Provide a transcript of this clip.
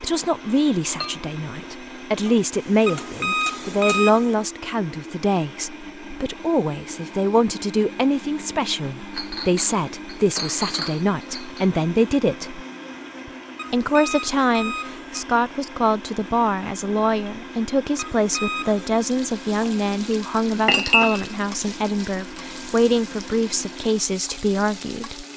It was not really Saturday night. At least it may have been, for they had long lost count of the days. But always, if they wanted to do anything special, they said this was Saturday night, and then they did it. In course of time, Scott was called to the bar as a lawyer and took his place with the dozens of young men who hung about the Parliament House in Edinburgh, waiting for briefs of cases to be argued.